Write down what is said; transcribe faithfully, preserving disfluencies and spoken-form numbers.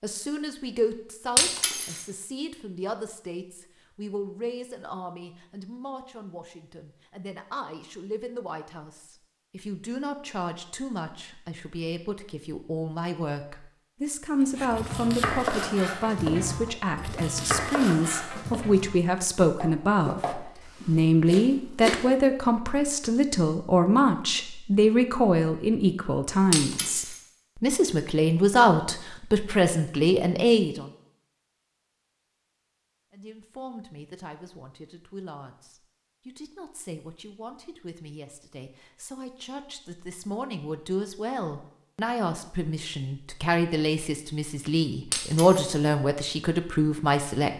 As soon as we go south and secede from the other states, we will raise an army and march on Washington, and then I shall live in the White House. If you do not charge too much, I shall be able to give you all my work. This comes about from the property of bodies which act as springs, of which we have spoken above, namely, that whether compressed little or much, they recoil in equal times. Missus McLean was out, but presently an aide on and informed me that I was wanted at Willard's. You did not say what you wanted with me yesterday, so I judged that this morning would do as well. And I asked permission to carry the laces to Missus Lee in order to learn whether she could approve my selection.